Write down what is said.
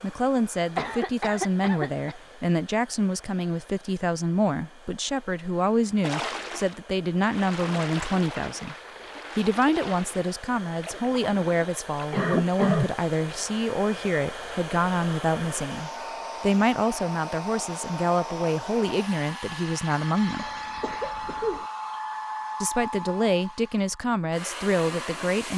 McClellan said that 50,000 men were there, and that Jackson was coming with 50,000 more, but Shepard, who always knew, said that they did not number more than 20,000. He divined at once that his comrades, wholly unaware of its fall, when no one could either see or hear it, had gone on without missing him. They might also mount their horses and gallop away wholly ignorant that he was not among them. Despite the delay, Dick and his comrades, thrilled at the great and